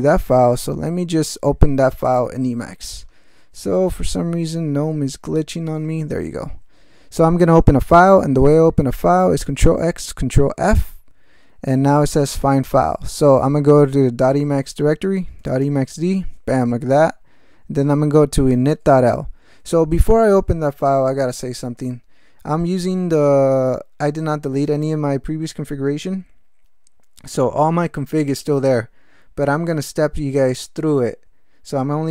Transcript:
that file. So let me just open that file in Emacs. So for some reason GNOME is glitching on me. There you go. So I'm gonna open a file, and the way I open a file is Control-X, Control-F, and now it says find file. So I'm gonna go to the .emacs directory, .emacsd, bam, like that. Then I'm gonna go to init.l. So before I open that file, I gotta say something. I'm using I did not delete any of my previous configuration, so all my config is still there, but I'm gonna step you guys through it. So I'm only